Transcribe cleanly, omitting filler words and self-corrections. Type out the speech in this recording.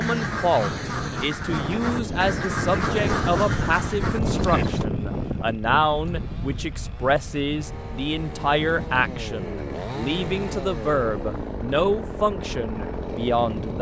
common fault is to use as the subject of a passive construction a noun which expresses the entire action, leaving to the verb no function beyond